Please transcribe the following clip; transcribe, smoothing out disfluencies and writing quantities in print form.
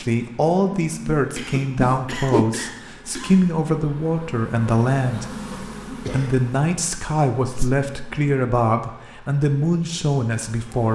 All these birds came down close, skimming over the water and the land. And the night sky was left clear above, and the moon shone as before.